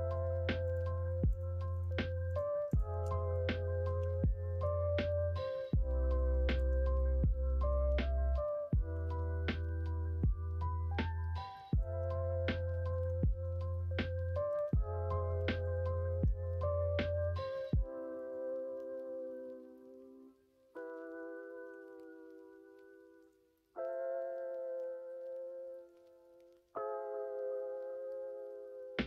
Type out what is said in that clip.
(no speech)